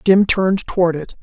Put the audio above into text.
Jim turned toward it.